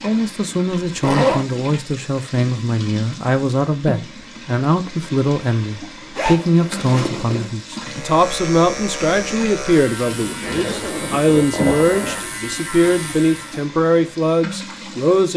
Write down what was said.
Almost as soon as it shone upon the oyster-shell frame of my mirror, I was out of bed, and out with little Emily, picking up stones upon the beach. The tops of mountains gradually appeared above the waves, islands emerged, disappeared beneath temporary floods, rose